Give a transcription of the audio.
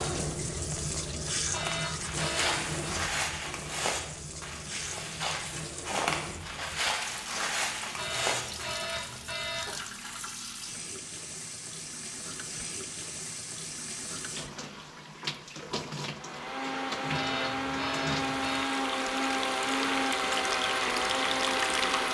(no speech)